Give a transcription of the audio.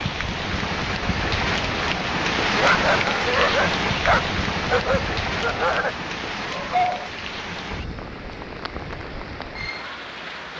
(no speech)